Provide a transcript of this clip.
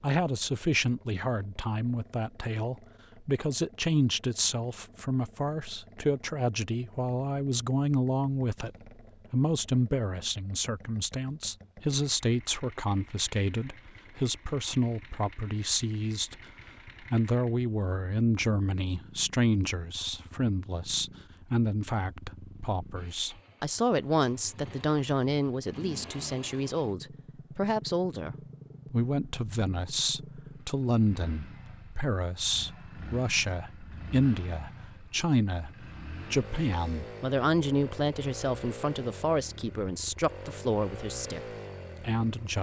I had a sufficiently hard time with that tale, because it changed itself from a farce to a tragedy while I was going along with it, a most embarrassing circumstance. His estates were confiscated, his personal property seized, and there we were in Germany, strangers, friendless, and in fact paupers. I saw at once that the Donjon Inn was at least 2 centuries old, perhaps older. We went to Venice, to London, Paris, Russia, India, China, Japan. Mother Ingenue planted herself in front of the forest keeper and struck the floor with her stick. And